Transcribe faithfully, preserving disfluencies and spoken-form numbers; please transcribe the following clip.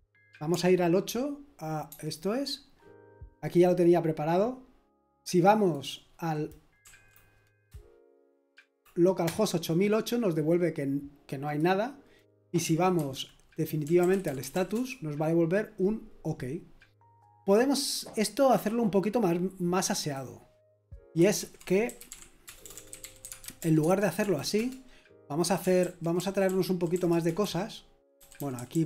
Vamos a ir al ocho. A, esto es. Aquí ya lo tenía preparado. Si vamos al localhost ocho mil ocho nos devuelve que, que no hay nada. Y si vamos definitivamente al status nos va a devolver un OK. Podemos esto hacerlo un poquito más, más aseado. Y es que en lugar de hacerlo así, vamos a hacer, vamos a traernos un poquito más de cosas. Bueno, aquí